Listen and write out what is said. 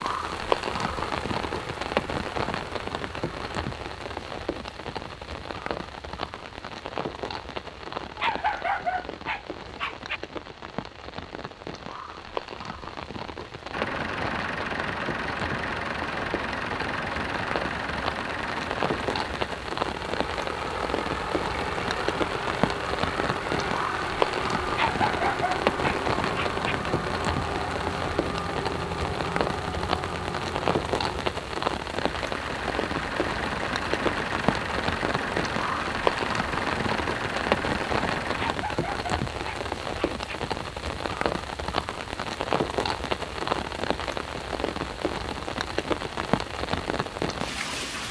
(no speech)